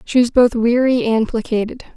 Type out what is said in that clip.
She was both weary and placated.